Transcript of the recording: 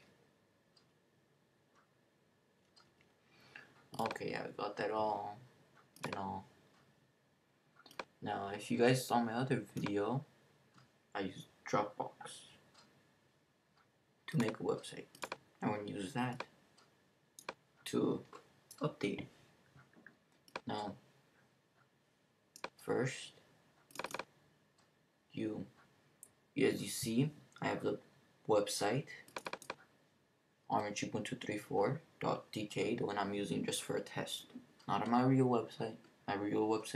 Okay, yeah, we got that all and all. Now, if you guys saw my other video, I used Dropbox to make a website. I want to use that to update it. Now, first, as you see, I have the website orange3.234.dk, the one I'm using just for a test, not on my real website. My real website